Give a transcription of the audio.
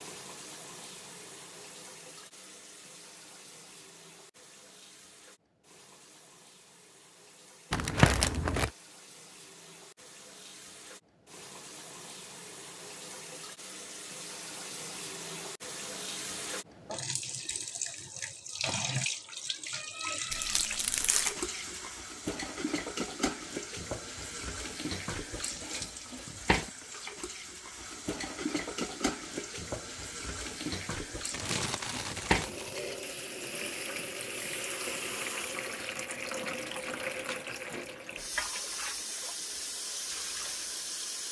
(no speech)